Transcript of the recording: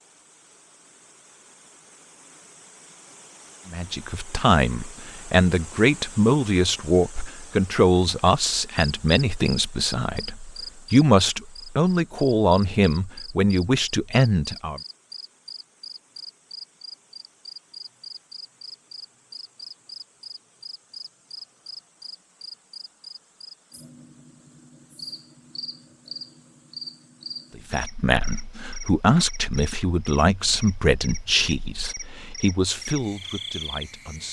Magic of time, and the great Mouldiest warp controls us and many things beside. You must only call on him when you wish to end our... The fat man, who asked him if he would like some bread and cheese. He was filled with delight